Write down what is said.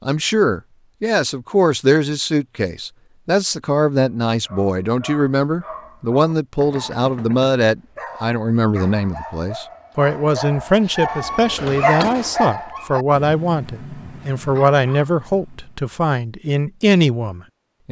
I'm sure. Yes, of course, there's his suitcase. That's the car of that nice boy, don't you remember? The one that pulled us out of the mud at, I don't remember the name of the place. For it was in friendship especially that I sought for what I wanted, and for what I never hoped to find in any woman.